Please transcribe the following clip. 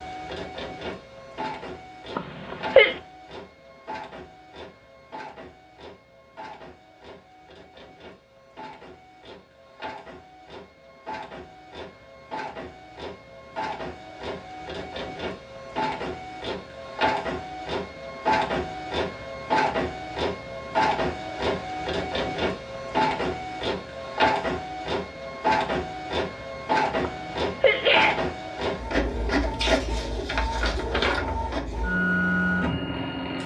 (no speech)